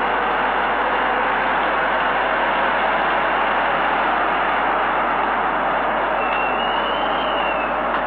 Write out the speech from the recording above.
(no speech)